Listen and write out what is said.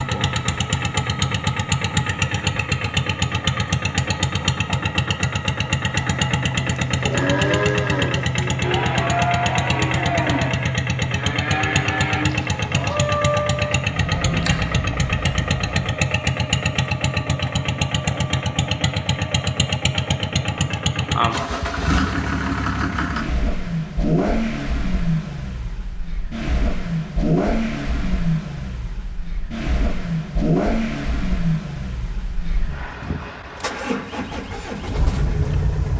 (no speech)